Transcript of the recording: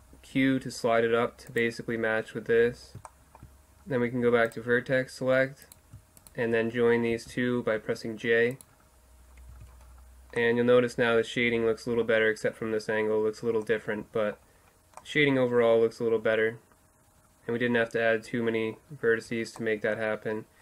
Q to slide it up to basically match with this. Then we can go back to vertex select and then join these two by pressing J. And you'll notice now the shading looks a little better, except from this angle it looks a little different, but shading overall looks a little better. And we didn't have to add too many vertices to make that happen.